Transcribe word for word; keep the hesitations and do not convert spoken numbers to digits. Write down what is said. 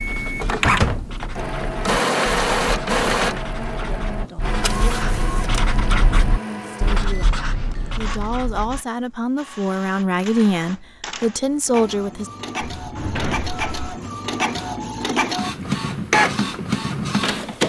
The dolls all sat upon the floor around Raggedy Ann. The tin soldier with his